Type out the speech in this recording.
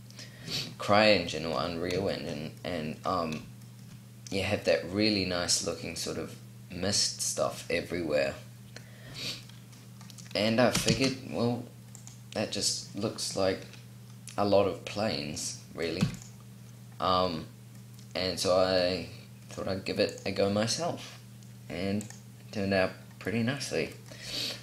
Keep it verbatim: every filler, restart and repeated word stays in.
CryEngine or Unreal Engine, and um, you have that really nice looking sort of mist stuff everywhere. And I figured, well, that just looks like a lot of planes, really. Um, and so I thought I'd give it a go myself, and it turned out pretty nicely.